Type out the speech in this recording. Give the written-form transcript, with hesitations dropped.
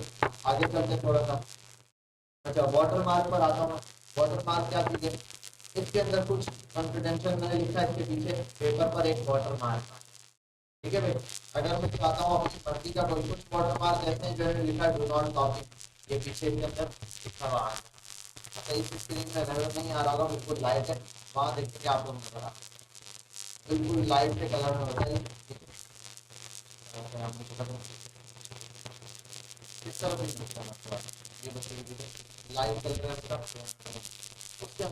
आगे चलते थोड़ा सा। अच्छा, वाटर मार्क पर आता हूँ। वाटर मार्क क्या चीज है? इसके अंदर कुछ कॉन्फिडेंशियल मैंने लिखा है, इसके पीछे पेपर पर एक वाटर मार्क, ठीक है भाई। अगर मैं चाहता हूँ अपनी मर्जी का कोई कुछ वाटर मार्क ऐसे हैं जो है लिखा है डू नॉट कॉपी, ये पीछे के अंदर लिखा हुआ है। अच्छा, इस स्क्रीन में नजर नहीं आ रहा होगा, बिल्कुल लाइट है, वहाँ देखिए आपको नजर आ बिल्कुल लाइट के कलर में होता है। इस तरह से ये लाइट कलर उसके